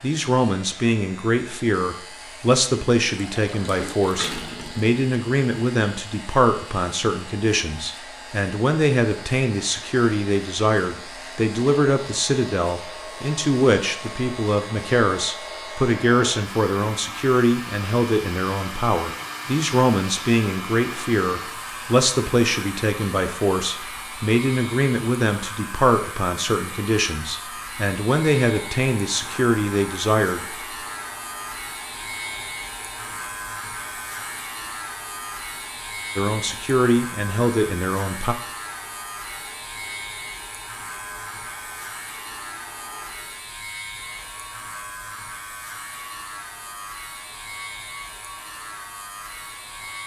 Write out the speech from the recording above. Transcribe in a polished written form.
These Romans, being in great fear, lest the place should be taken by force, made an agreement with them to depart upon certain conditions. And when they had obtained the security they desired, they delivered up the citadel, into which the people of Machaerus put a garrison for their own security and held it in their own power. These Romans, being in great fear, lest the place should be taken by force, made an agreement with them to depart upon certain conditions. And when they had obtained the security they desired, their own security and held it in their own power.